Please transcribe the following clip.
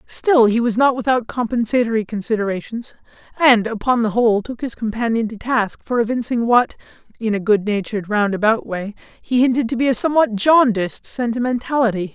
Still, he was not without compensatory considerations, and, upon the whole, took his companion to task for evincing what, in a good-natured roundabout way, he hinted to be a somewhat jaundiced sentimentality.